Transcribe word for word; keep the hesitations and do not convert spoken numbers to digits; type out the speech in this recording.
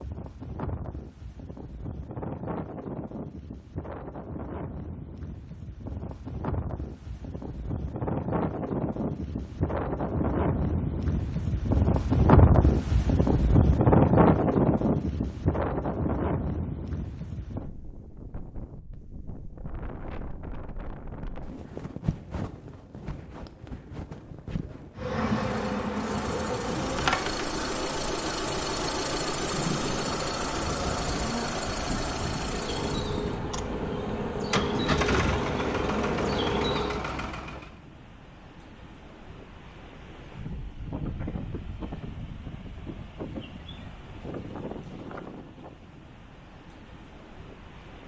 (no speech)